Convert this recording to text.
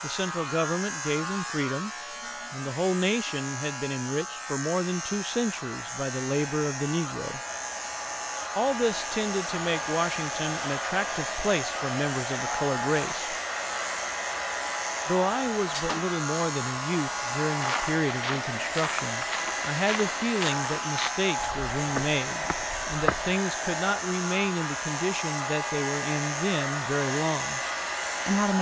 The central government gave them freedom, and the whole nation had been enriched for more than 2 centuries by the labor of the Negro. All this tended to make Washington an attractive place for members of the colored race. Though I was but little more than a youth during the period of Reconstruction, I had the feeling that mistakes were being made, and that things could not remain in the condition that they were in then very long. And how to